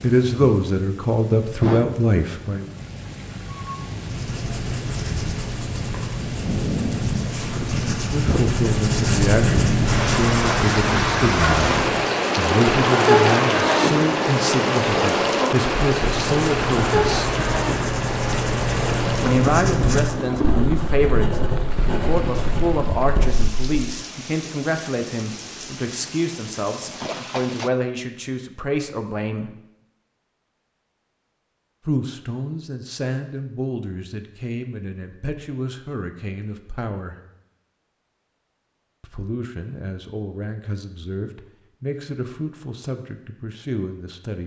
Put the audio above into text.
It is those that are called up throughout life by with fulfillment of the attributes of sin is a continuum. The motive of the man is so insignificant, his purpose so atrocious. When he arrived at the residence of the new favorite, the court was full of archers and police who came to congratulate him or to excuse themselves, according to whether he should choose to praise or blame. Through stones and sand and boulders it came in an impetuous hurricane of power. Pollution, as Ulrich has observed, makes it a fruitful subject to pursue in the study